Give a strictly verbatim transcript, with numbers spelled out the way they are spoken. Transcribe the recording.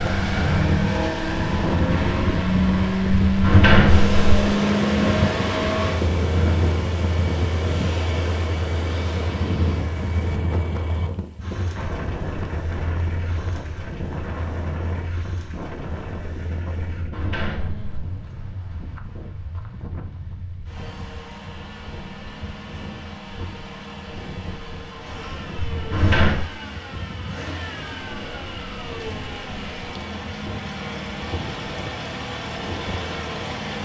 (no speech)